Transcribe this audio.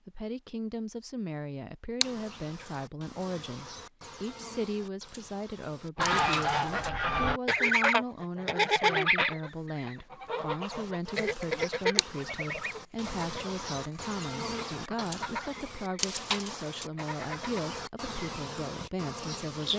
The petty kingdoms of Sumeria appear to have been tribal in origin. Each city was presided over by a deity who was the nominal owner of the surrounding arable land. Farms were rented or purchased from the priesthood, and pasture was held in common. And God reflected progress in the social and moral ideals of a people well advanced in civilization.